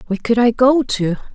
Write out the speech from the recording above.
Where could I go to?